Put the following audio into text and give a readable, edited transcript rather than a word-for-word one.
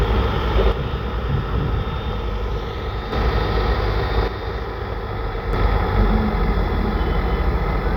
(no speech)